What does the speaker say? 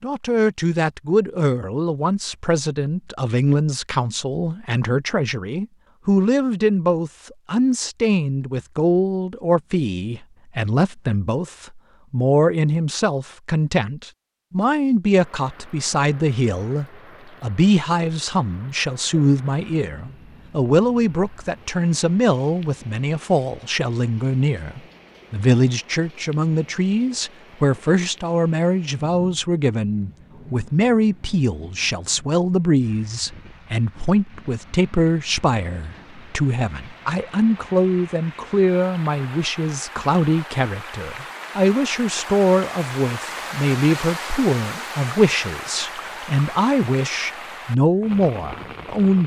daughter to that good Earl, once President of England's Council and her Treasury, who lived in both unstained with gold or fee, and left them both more in himself content. Mine be a cot beside the hill, a beehive's hum shall soothe my ear, a willowy brook that turns a mill with many a fall shall linger near, the village church among the trees, where first our marriage vows were given, with merry peals shall swell the breeze, and point with taper spire to heaven. I unclothe and clear my wish's cloudy character. I wish her store of worth may leave her poor of wishes, and I wish no more.